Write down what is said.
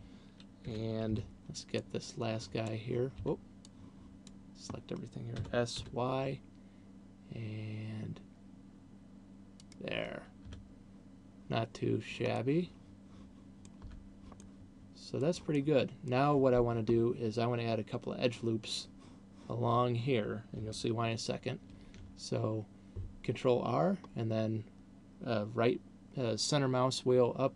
And let's get this last guy here. Oh, select everything here. SY. And there. Not too shabby. So that's pretty good. Now what I want to do is I want to add a couple of edge loops along here, and you'll see why in a second. So Control R, and then right center mouse wheel up